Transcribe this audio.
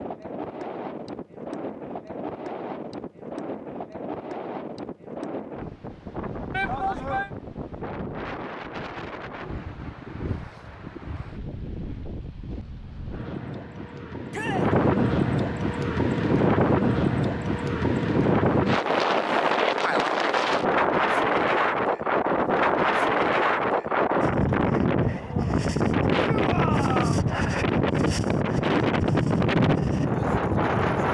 (no speech)